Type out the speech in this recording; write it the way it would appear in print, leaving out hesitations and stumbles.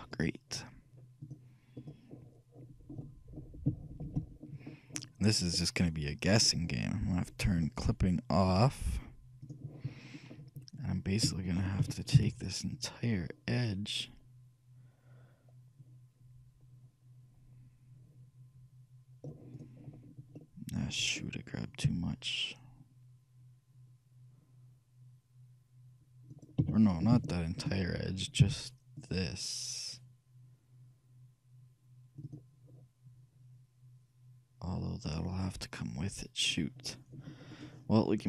great. This is just going to be a guessing game. I'm going to have to turn clipping off. And I'm basically going to have to take this entire edge shoot, I grabbed too much. Or no, not that entire edge, just this. Although that'll have to come with it. Shoot. Well, we can